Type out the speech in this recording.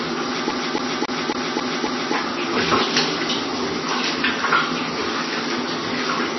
(no speech)